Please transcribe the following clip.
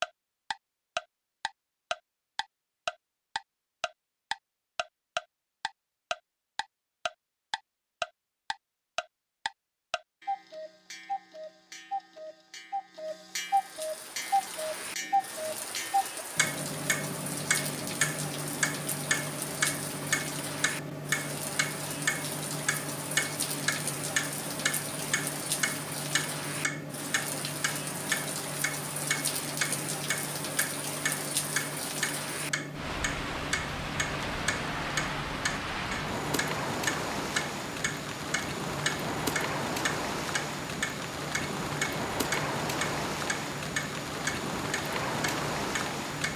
(no speech)